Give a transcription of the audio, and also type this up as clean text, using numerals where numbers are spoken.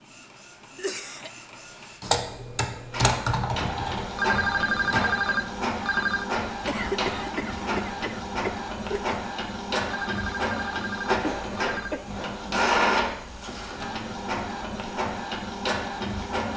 (no speech)